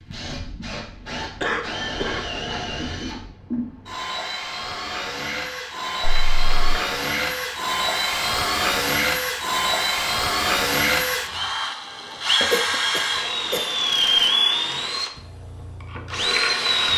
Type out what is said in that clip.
(no speech)